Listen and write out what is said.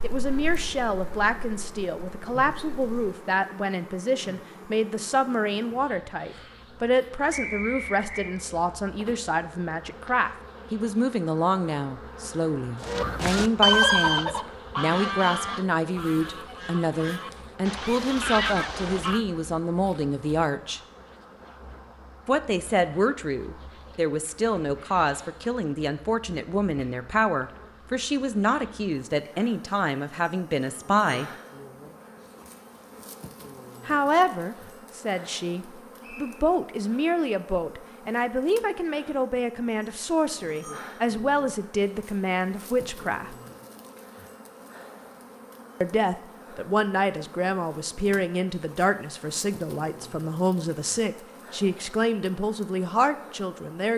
It was a mere shell of blackened steel with a collapsible roof that, when in position, made the submarine watertight. But at present the roof rested in slots on either side of the magic craft. He was moving along now, slowly, hanging by his hands. Now he grasped an ivy root, another, and pulled himself up till his knee was on the molding of the arch. If what they said were true, there was still no cause for killing the unfortunate woman in their power, for she was not accused at any time of having been a spy. However, said she, the boat is merely a boat, and I believe I can make it obey a command of sorcery, as well as it did the command of witchcraft. Her death, that one night as Grandma was peering into the darkness for signal lights from the homes of the sick, she exclaimed impulsively, "Hark, children, there